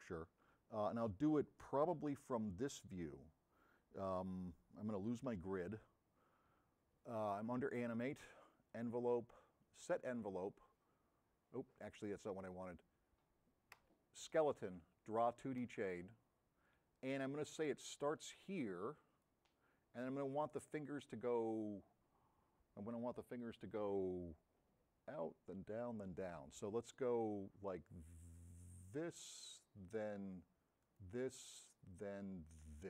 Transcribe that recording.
structure, and I'll do it probably from this view. I'm going to lose my grid. I'm under Animate, Envelope, Set Envelope. Oh, actually that's not what I wanted. Skeleton, Draw 2D Chain. And I'm going to say it starts here, and I'm going to want the fingers to go, out, then down, then down. So let's go like this, then this, then this.